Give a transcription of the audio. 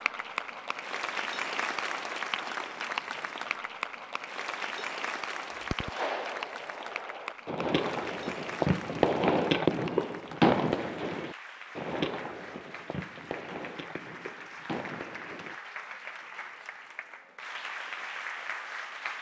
(no speech)